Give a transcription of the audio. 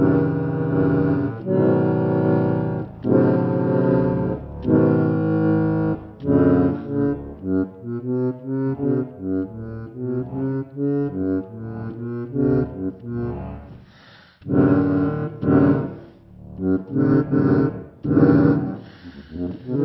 (no speech)